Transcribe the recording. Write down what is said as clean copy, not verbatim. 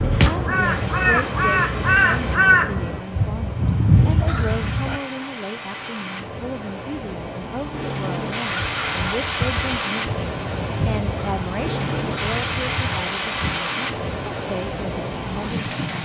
And admiration for the loyalty provided the family. Faith was a tremendous